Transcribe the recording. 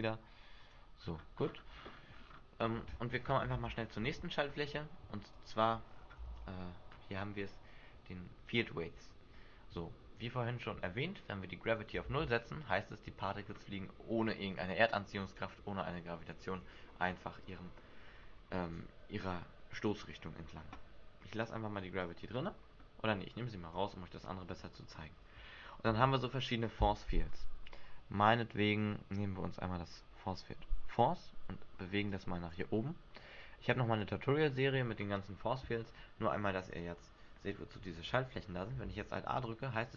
wieder. So, gut. Und wir kommen einfach mal schnell zur nächsten Schaltfläche. Und zwar, hier haben wir es, den Field Weights. So, wie vorhin schon erwähnt, wenn wir die Gravity auf 0 setzen, heißt es, die Particles fliegen ohne irgendeine Erdanziehungskraft, ohne eine Gravitation, einfach ihrer Stoßrichtung entlang. Ich lasse einfach mal die Gravity drin. Oder nee, ich nehme sie mal raus, um euch das andere besser zu zeigen. Und dann haben wir so verschiedene Force Fields. Meinetwegen nehmen wir uns einmal das Force Field Force und bewegen das mal nach hier oben. Ich habe nochmal eine Tutorial-Serie mit den ganzen Force Fields. Nur einmal, dass ihr jetzt seht, wozu diese Schaltflächen da sind. Wenn ich jetzt Alt A drücke, heißt